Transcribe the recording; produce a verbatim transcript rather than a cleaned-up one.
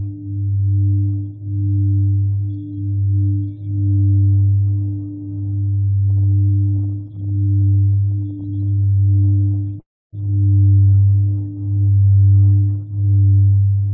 (no speech)